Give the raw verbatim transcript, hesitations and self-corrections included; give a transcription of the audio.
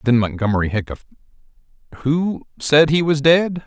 Then Montgomery hiccoughed. "Who said he was dead?"